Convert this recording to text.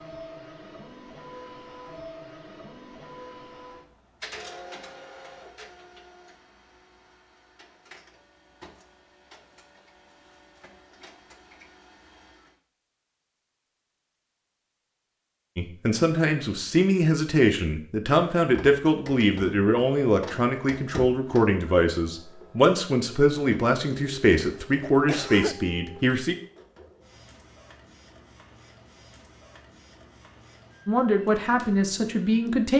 And sometimes with seeming hesitation, that Tom found it difficult to believe that they were only electronically controlled recording devices. Once, when supposedly blasting through space at 3/4 space speed, he wondered what happiness such a being could take.